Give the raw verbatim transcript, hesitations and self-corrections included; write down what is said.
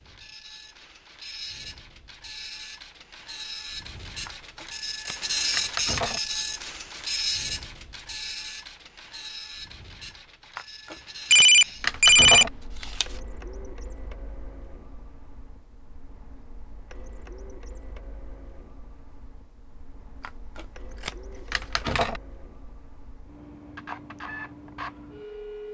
(no speech)